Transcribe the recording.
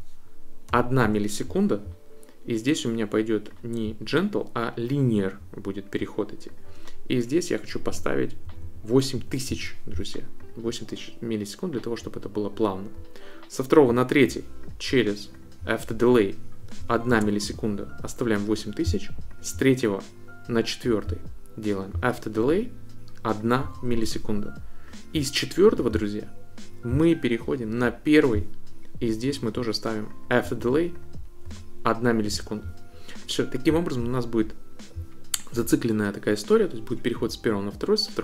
1 миллисекунда. И здесь у меня пойдет не gentle, а linear будет переход идти. И здесь я хочу поставить 8000, друзья. 8000 миллисекунд для того, чтобы это было плавно. Со 2 на 3 через after delay 1 миллисекунда оставляем 8000. С 3 на 4 делаем after delay 1 миллисекунда. И с 4, друзья, мы переходим на 1. И здесь мы тоже ставим after delay 1 миллисекунда. Все, таким образом у нас будет зацикленная такая история, то есть будет переход с 1 на 2, с 2